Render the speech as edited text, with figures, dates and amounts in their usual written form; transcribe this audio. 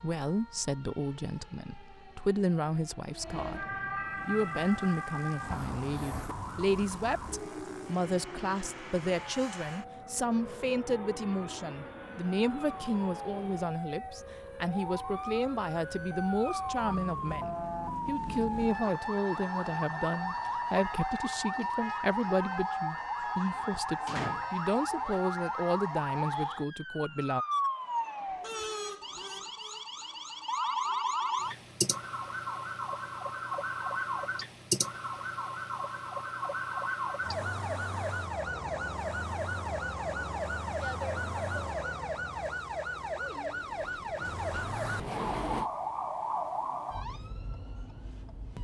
"Well," said the old gentleman, twiddling round his wife's card, "you are bent on becoming a fine lady." Ladies wept, mothers clasped their children, some fainted with emotion. The name of a king was always on her lips, and he was proclaimed by her to be the most charming of men. "He would kill me if I told him what I have done. I have kept it a secret from everybody but you, and you forced it from me." "You don't suppose that all the diamonds which go to court belong?"